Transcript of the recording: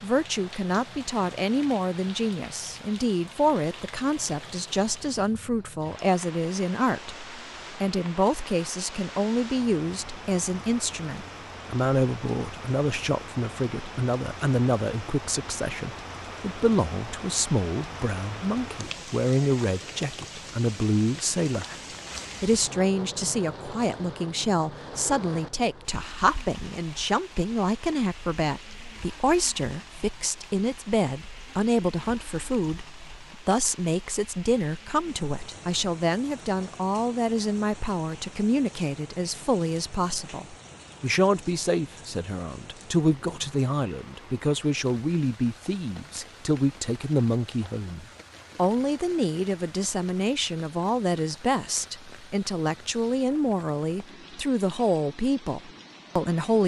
Virtue cannot be taught any more than genius. Indeed, for it, the concept is just as unfruitful as it is in art, and in both cases can only be used as an instrument. A man overboard, another shot from the frigate, another and another in quick succession. It belonged to a small brown monkey, wearing a red jacket and a blue sailor hat. It is strange to see a quiet-looking shell suddenly take to hopping and jumping like an acrobat. The oyster, fixed in its bed, unable to hunt for food, thus makes its dinner come to it. I shall then have done all that is in my power to communicate it as fully as possible. "We shan't be safe," said her aunt, "till we've got to the island, because we shall really be thieves till we've taken the monkey home." Only the need of a dissemination of all that is best, intellectually and morally, through the whole people, and wholly